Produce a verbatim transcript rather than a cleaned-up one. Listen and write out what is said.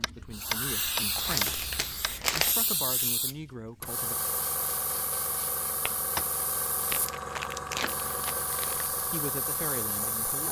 between the canoeists and the French, and struck a bargain with a Negro cultivator. He was at the ferry landing in Toulouse.